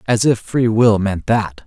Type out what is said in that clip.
as if free will meant that.